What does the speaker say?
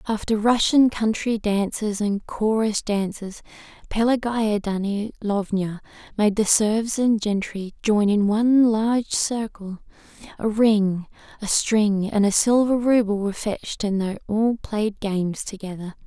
After Russian country dances and chorus dances, Pelagaya Danilovna made the serfs and gentry join in one large circle. A ring, a string, and a silver ruble were fetched, and they all played games together.